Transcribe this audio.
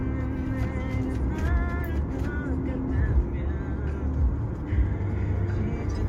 (no speech)